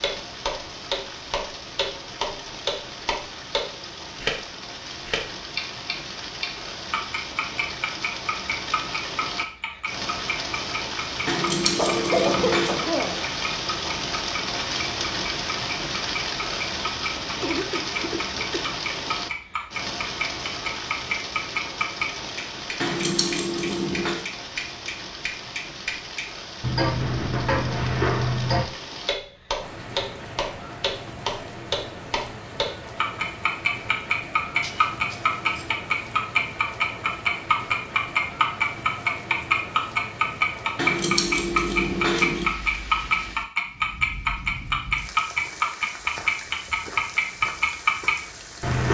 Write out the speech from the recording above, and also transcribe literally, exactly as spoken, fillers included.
(no speech)